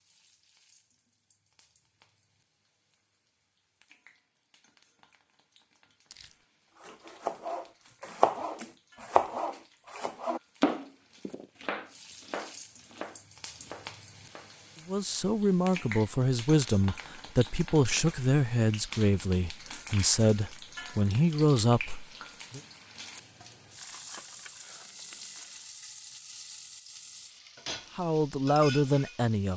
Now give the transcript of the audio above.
He was so remarkable for his wisdom that people shook their heads gravely, and said, "When he grows up, howled louder than any of